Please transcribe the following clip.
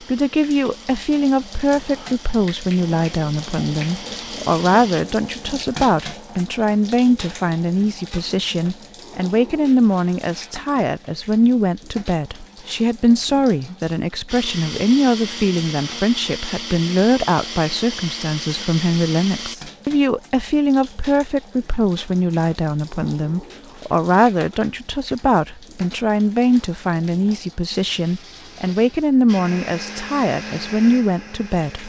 Do they give you a feeling of perfect repose when you lie down upon them? Or rather, don't you toss about, and try in vain to find an easy position, and waken in the morning as tired as when you went to bed?" She had been sorry that an expression of any other feeling than friendship had been lured out by circumstances from Henry Lennox. "Give you a feeling of perfect repose when you lie down upon them? Or rather, don't you toss about, and try in vain to find an easy position, and waken in the morning as tired as when you went to bed?"